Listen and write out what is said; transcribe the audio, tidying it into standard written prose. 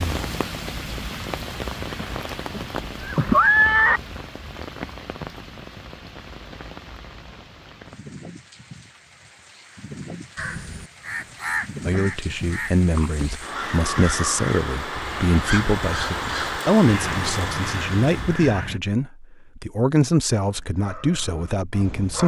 Cellular tissue and membranes must necessarily be enfeebled by heat. Elements of these substances unite with the oxygen. The organs themselves could not do so without being consumed.